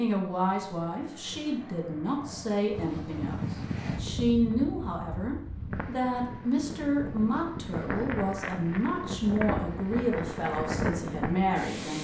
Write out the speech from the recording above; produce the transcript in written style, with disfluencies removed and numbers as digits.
Being a wise wife, she did not say anything else. She knew, however, that Mr. Mud Turtle was a much more agreeable fellow since he had married than